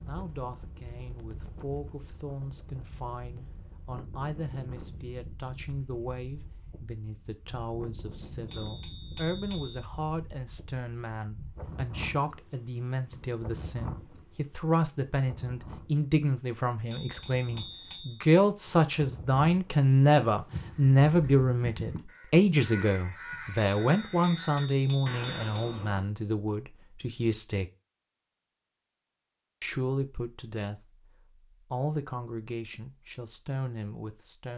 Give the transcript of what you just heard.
Now doth Cain with fork of thorns confine On either hemisphere, touching the wave Beneath the towers of Seville. Urban was a hard and stern man, and shocked at the immensity of the sin, he thrust the penitent indignantly from him, exclaiming, "Guilt such as thine can never, never be remitted. Ages ago there went one Sunday morning an old man to the wood to hew a stick, surely put to death. All the congregation shall stone him with stones